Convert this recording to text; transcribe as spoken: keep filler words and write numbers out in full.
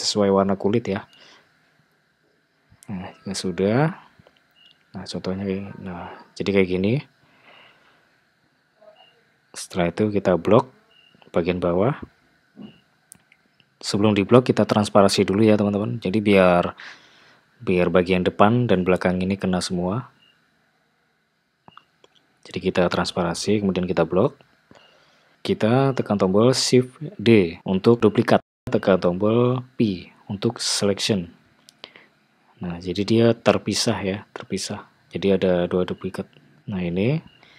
sesuai warna kulit ya. Nah, jika sudah, nah contohnya, nah jadi kayak gini. Setelah itu kita blok bagian bawah. Sebelum di blok kita transparasi dulu ya teman-teman. Jadi biar biar bagian depan dan belakang ini kena semua. Jadi kita transparasi, kemudian kita blok. Kita tekan tombol Shift D untuk duplikat. Tekan tombol P untuk selection. Nah, jadi dia terpisah ya, terpisah. Jadi ada dua duplikat. Nah, ini